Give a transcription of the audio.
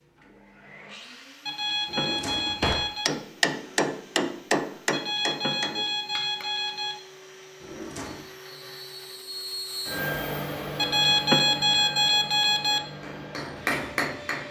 (no speech)